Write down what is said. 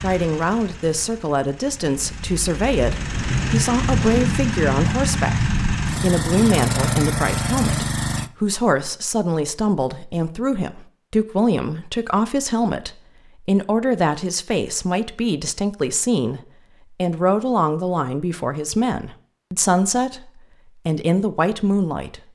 Riding round this circle at a distance to survey it, he saw a brave figure on horseback, in a blue mantle and a bright helmet, whose horse suddenly stumbled and threw him. Duke William took off his helmet, in order that his face might be distinctly seen, and rode along the line before his men. At sunset, and in the white moonlight,